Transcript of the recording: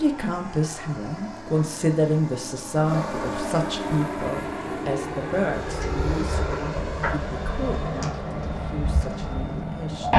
Countess Helen, considering the society of such people as the birds, would be cruel to refuse such an invitation.